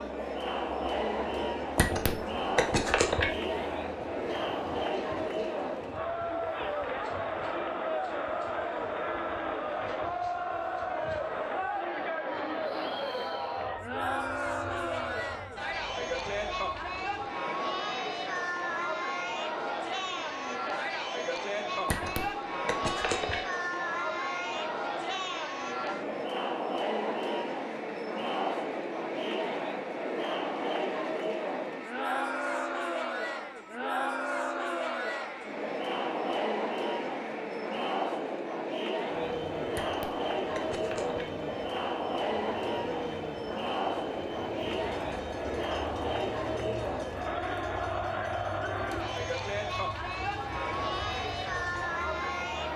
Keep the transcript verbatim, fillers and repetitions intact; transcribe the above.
(no speech)